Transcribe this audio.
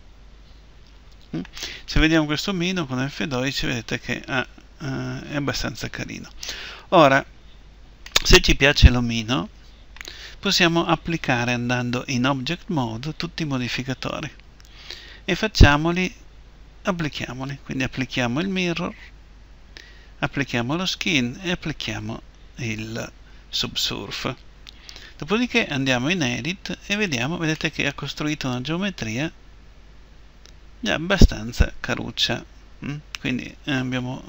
Se vediamo questo omino con F12 vedete che è abbastanza carino. Ora, se ci piace l'omino, possiamo applicare andando in Object Mode tutti i modificatori e applichiamoli. Quindi applichiamo il mirror, applichiamo lo skin e applichiamo il subsurf. Dopodiché andiamo in Edit e vedete che ha costruito una geometria già abbastanza caruccia. Quindi abbiamo